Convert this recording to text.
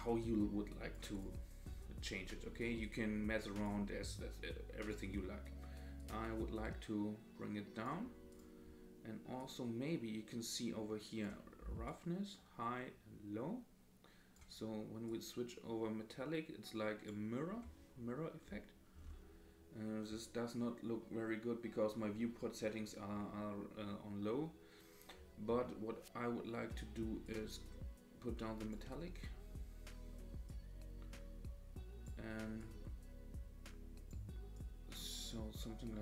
how you would like to change it. Okay, you can mess around as everything you like. I would like to bring it down, and also maybe you can see over here roughness, high and low. So when we switch over metallic, it's like a mirror effect. This does not look very good because my viewport settings are on low. But what I would like to do is put down the metallic and so something